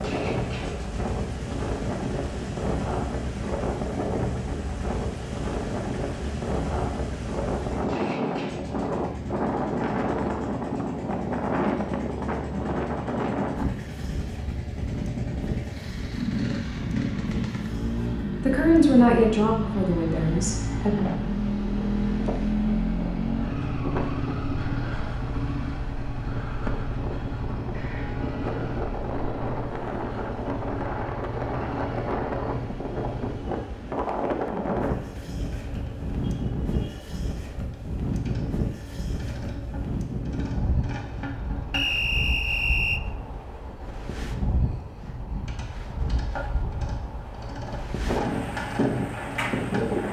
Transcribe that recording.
The curtains were not yet drawn before the windows.